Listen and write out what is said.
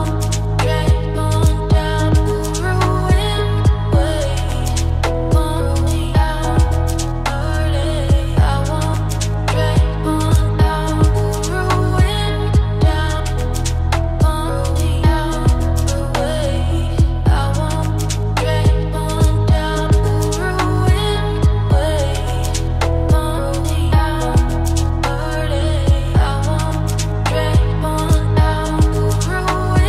(no speech)